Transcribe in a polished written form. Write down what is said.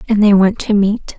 and they want to meet.